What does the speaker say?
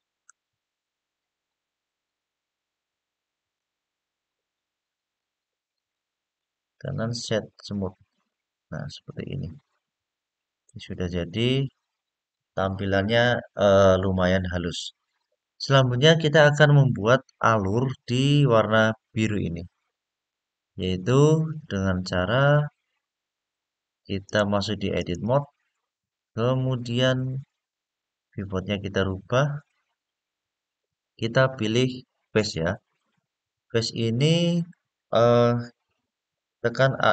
kanan set smooth. Nah, seperti ini. Sudah jadi, tampilannya lumayan halus. Selanjutnya kita akan membuat alur di warna biru ini, yaitu dengan cara kita masuk di edit mode, kemudian viewportnya kita rubah, kita pilih face ya. Face ini tekan